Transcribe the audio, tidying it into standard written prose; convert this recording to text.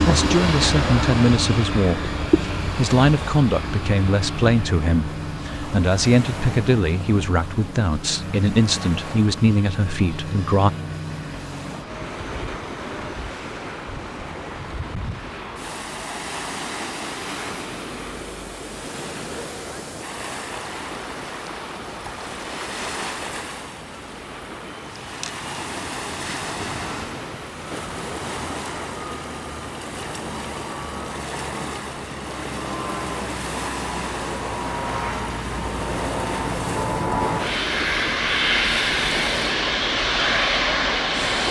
As during the second 10 minutes of his walk, his line of conduct became less plain to him, and as he entered Piccadilly he was racked with doubts. In an instant he was kneeling at her feet and crying.